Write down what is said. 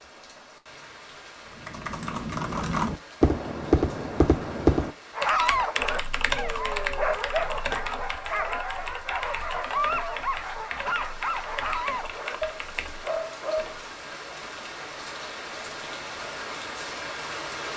(no speech)